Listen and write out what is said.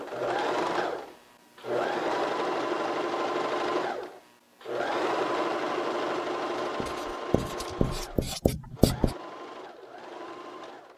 (no speech)